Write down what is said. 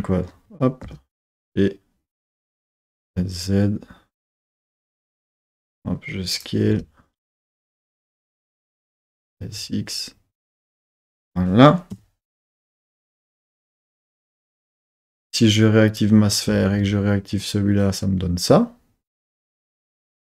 quoi, hop, et Z, hop, je scale, SX, voilà. Si je réactive ma sphère et que je réactive celui-là, ça me donne ça.